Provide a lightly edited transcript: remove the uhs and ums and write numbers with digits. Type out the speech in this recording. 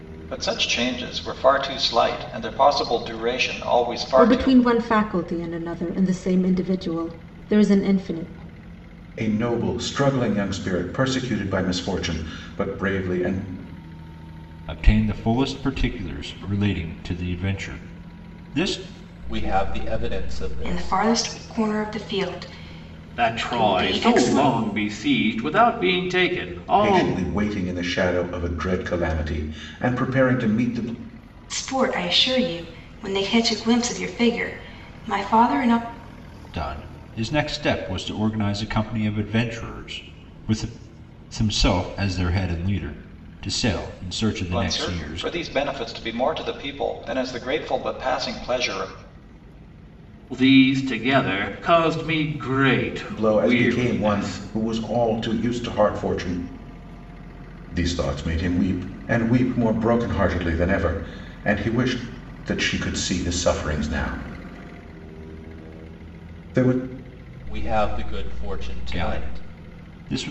But such changes were far too slight, and their possible duration always far too... Or between one faculty and another in the same individual, there is an infinite. A noble, struggling young spirit, persecuted by misfortune, but bravely and... obtain the fullest particulars relating to the adventure. This... We have the evidence of this. In the farthest corner of the field... That Troy so long besieged without being taken. Patiently waiting in the shadow of a dread calamity, and preparing to meet the... Sport, I assure you, when they catch a glimpse of your figure. My father and I... Done. His next step was to organize a company of adventurers, with himself as their head and leader, to sail in search of the next years. For these benefits to be more to the people than as the grateful but passing pleasure. These together caused me great blow as became one who was all too used to hard fortune. These thoughts made him weep, and weep more broken-heartedly than ever, and he wished that she could see his sufferings now. We have the good fortune tonight.